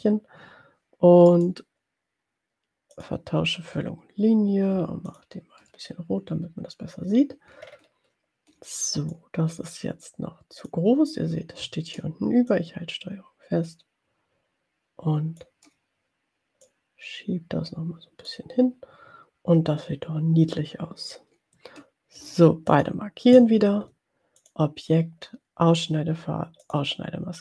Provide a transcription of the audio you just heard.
und vertausche Füllung und Linie und mache den mal ein bisschen rot, damit man das besser sieht. So, das ist jetzt noch zu groß. Ihr seht, das steht hier unten über. Ich halte Steuerung fest und schiebe das nochmal so ein bisschen hin. Und das sieht doch niedlich aus. So, beide markieren wieder. Objekt, Ausschneidepfad, Ausschneidemaske.